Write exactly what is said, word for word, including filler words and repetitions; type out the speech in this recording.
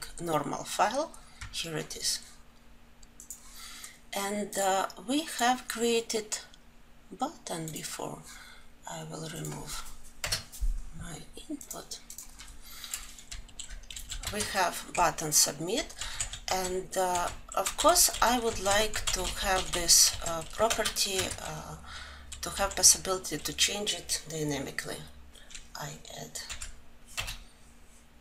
normal file. Here it is. And uh, we have created button before. I will remove my input. We have button submit, and uh, of course I would like to have this uh, property uh, to have possibility to change it dynamically. I add